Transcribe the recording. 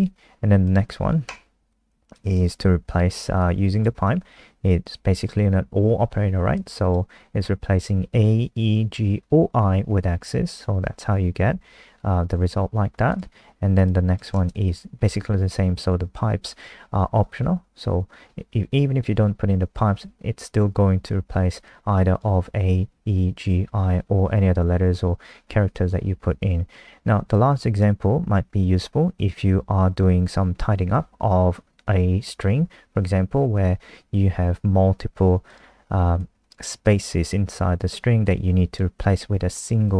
And then the next one is to replace using the pipe. It's basically an OR operator, right? So it's replacing A, E, G, O, I with axis. So that's how you get the result like that. And then the next one is basically the same. So the pipes are optional. So even if you don't put in the pipes, it's still going to replace either of A, E, G, I, or any other letters or characters that you put in. Now, the last example might be useful if you are doing some tidying up of a string, for example, where you have multiple spaces inside the string that you need to replace with a single